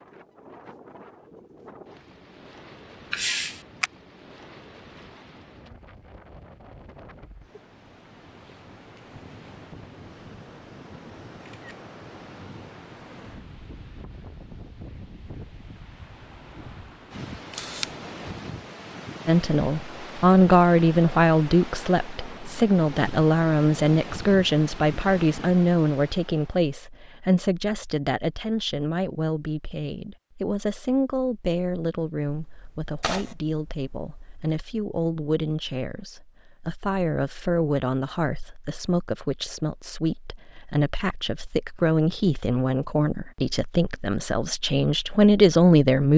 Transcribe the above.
Sentinel, on guard even while Duke slept, signaled that alarums and excursions by parties unknown were taking place, and suggested that attention might well be paid. It was a single bare little room with a white deal table and a few old wooden chairs, a fire of fir-wood on the hearth, the smoke of which smelt sweet, and a patch of thick-growing heath in one corner. To think themselves changed when it is only their